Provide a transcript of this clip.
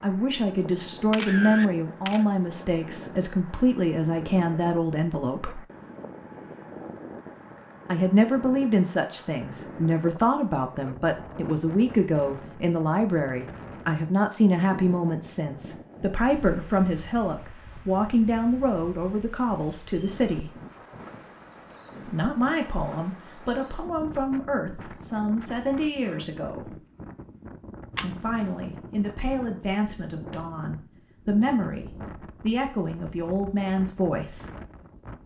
I wish I could destroy the memory of all my mistakes as completely as I can that old envelope. I had never believed in such things, never thought about them, but it was a week ago, in the library. I have not seen a happy moment since. The piper from his hillock, walking down the road over the cobbles to the city. Not my poem, but a poem from Earth some 70 years ago. And finally, in the pale advancement of dawn, the memory, the echoing of the old man's voice.